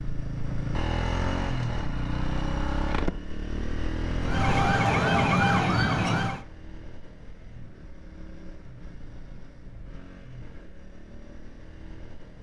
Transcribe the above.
(no speech)